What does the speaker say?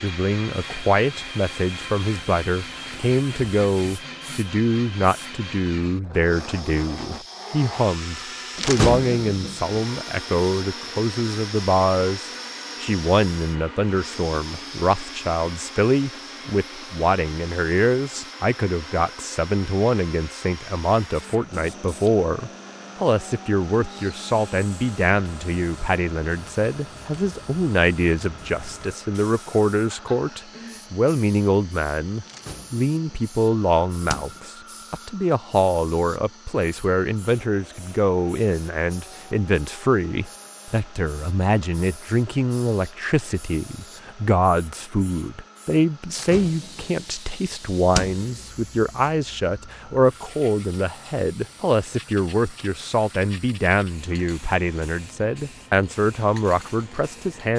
Bling, a quiet message from his blighter, came to go, to do, not to do, dare to do. He hummed, prolonging in solemn echo the closes of the bars. She won in the thunderstorm, Rothschild's filly, with wadding in her ears. I could have got 7-1 against St. Amant a fortnight before. Tell us if you're worth your salt and be damned to you, Paddy Leonard said, has his own ideas of justice in the recorder's court. Well-meaning old man, lean people, long mouths. Ought to be a hall or a place where inventors could go in and invent free. Hector, imagine it drinking electricity, God's food. They say you can't taste wines with your eyes shut or a cold in the head. Tell us if you're worth your salt and be damned to you, Paddy Leonard said. Answer Tom Rockford pressed his hand